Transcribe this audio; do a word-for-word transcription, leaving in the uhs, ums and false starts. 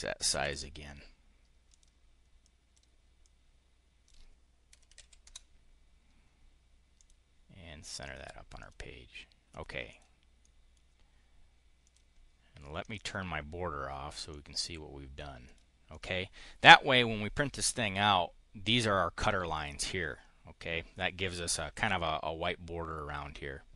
that size again. And center that up on our page. Okay. And let me turn my border off so we can see what we've done. Okay. That way when we print this thing out, these are our cutter lines here. Okay. That gives us a kind of a, a white border around here.